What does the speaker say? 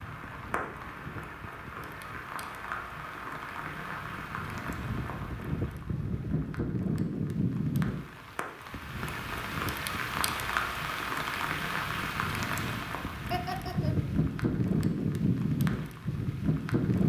(no speech)